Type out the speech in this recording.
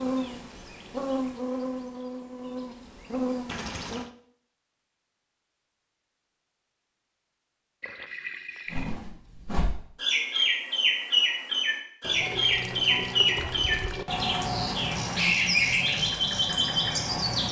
(no speech)